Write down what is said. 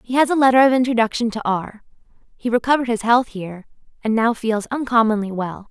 He has a letter of introduction to R. He recovered his health here, and now feels uncommonly well.